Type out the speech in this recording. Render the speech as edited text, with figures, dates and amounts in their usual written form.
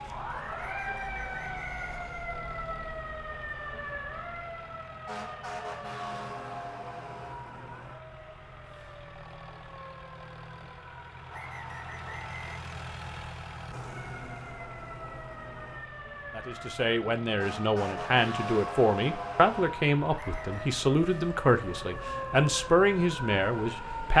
That is to say, when there is no one at hand to do it for me. The traveller came up with them. He saluted them courteously, and spurring his mare was